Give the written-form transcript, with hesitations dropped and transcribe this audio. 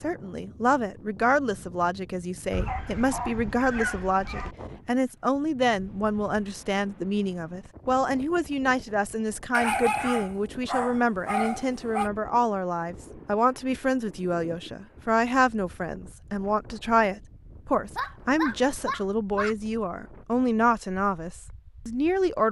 Certainly. Love it. Regardless of logic, as you say. It must be regardless of logic. And it's only then one will understand the meaning of it. Well, and who has united us in this kind, good feeling, which we shall remember and intend to remember all our lives? I want to be friends with you, Alyosha, for I have no friends, and want to try it. Of course, I'm just such a little boy as you are, only not a novice. It's nearly